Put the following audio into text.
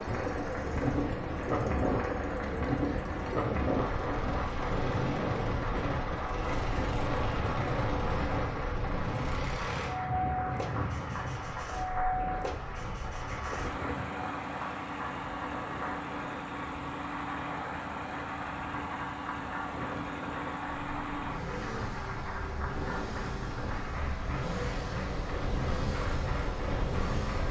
(no speech)